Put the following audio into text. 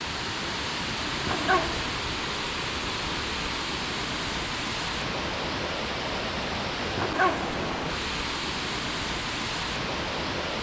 (no speech)